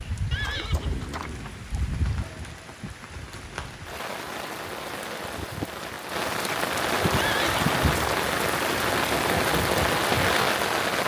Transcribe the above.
(no speech)